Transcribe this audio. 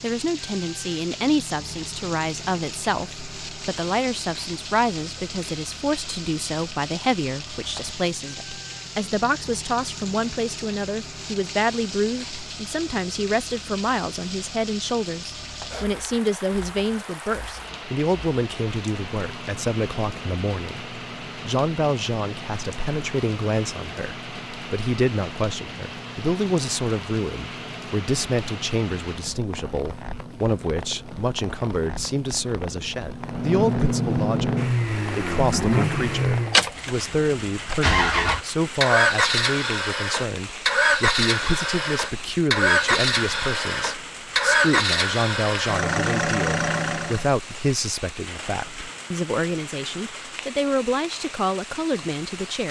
There is no tendency in any substance to rise of itself, but the lighter substance rises because it is forced to do so by the heavier, which displaces it. As the box was tossed from one place to another, he was badly bruised, and sometimes he rested for miles on his head and shoulders, when it seemed as though his veins would burst. When the old woman came to do the work at 7 o'clock in the morning, Jean Valjean cast a penetrating glance on her, but he did not question her. The building was a sort of ruin, where dismantled chambers were distinguishable, one of which, much encumbered, seemed to serve as a shed. The old principal lodger, a cross-looking creature, who was thoroughly permeated so far as her neighbors were concerned, with the inquisitiveness peculiar to envious persons, scrutinized Jean Valjean a great deal, without his suspecting the fact. Of organization that they were obliged to call a colored man to the chair.